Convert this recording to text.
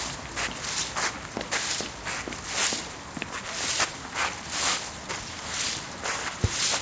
(no speech)